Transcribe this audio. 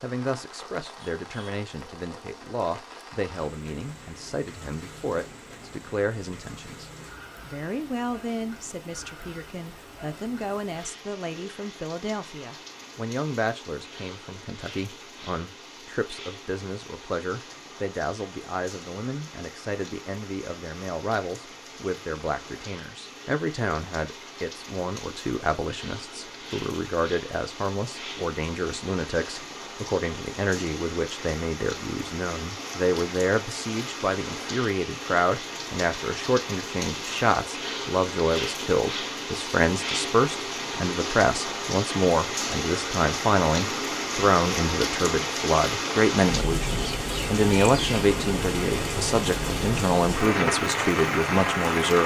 Having thus expressed their determination to vindicate the law, they held a meeting and cited him before it to declare his intentions. "Very well, then," said Mr. Peterkin. "Let them go and ask the lady from Philadelphia." When young bachelors came from Kentucky on trips of business or pleasure, they dazzled the eyes of the women and excited the envy of their male rivals with their black retainers. Every town had its one or two abolitionists, who were regarded as harmless or dangerous lunatics, according to the energy with which they made their views known. They were there besieged by the infuriated crowd, and after a short interchange of shots, Lovejoy was killed, his friends dispersed, and the press, once more, and this time finally, thrown into the turbid flood. Great many illusions. And in the election of 1838, the subject of internal improvements was treated with much more reserve